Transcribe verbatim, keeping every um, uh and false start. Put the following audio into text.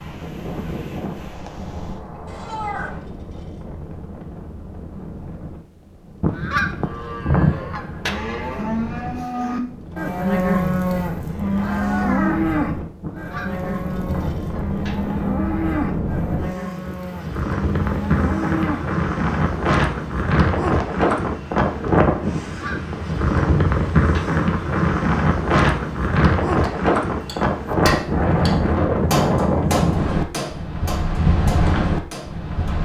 (no speech)